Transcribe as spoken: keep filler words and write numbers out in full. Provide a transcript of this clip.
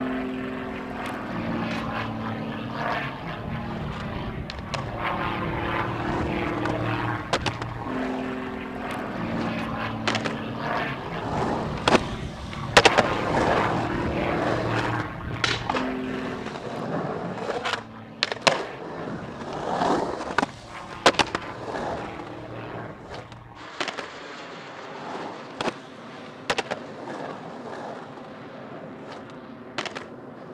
(no speech)